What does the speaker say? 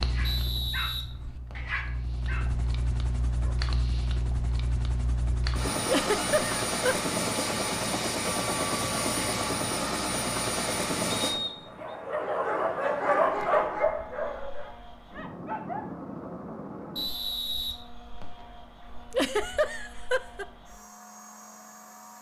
(no speech)